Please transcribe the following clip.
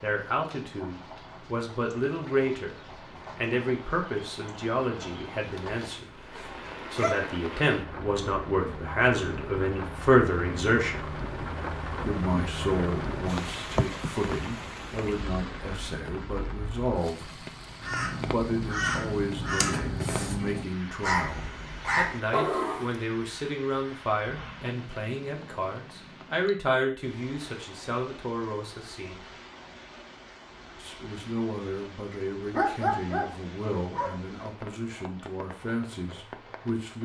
Their altitude was but little greater, and every purpose of geology had been answered, so that the attempt was not worth the hazard of any further exertion. Could my soul once take footing, I would not essay, but resolve. But it is always learning and making trial. At night, when they were sitting round the fire and playing at cards, I retired to view such a Salvator Rosa scene. It was no other but a recanting of the will and an opposition to our fancies, which